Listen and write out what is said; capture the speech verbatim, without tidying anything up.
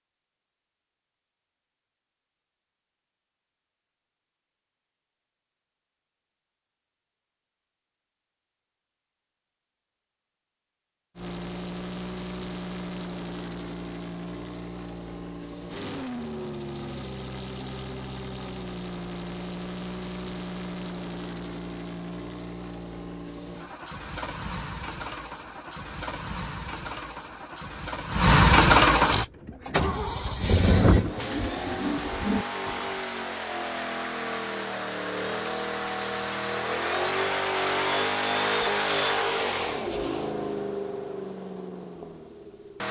(no speech)